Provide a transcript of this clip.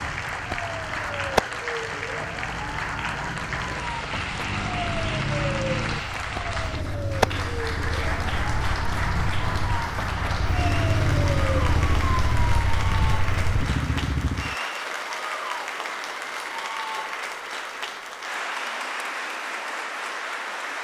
(no speech)